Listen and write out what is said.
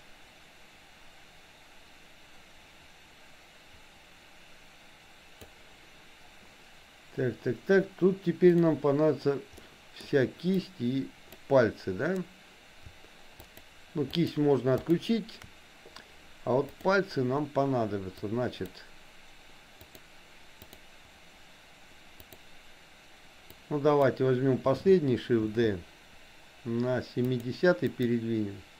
Так. Тут теперь нам понадобится вся кисть и пальцы, да? Ну, кисть можно отключить, а вот пальцы нам понадобятся. Значит, ну давайте возьмем последний Shift-D, на 70-й передвинем.